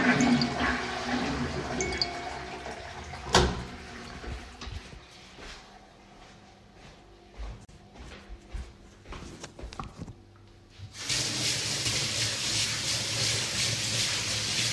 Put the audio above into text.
(no speech)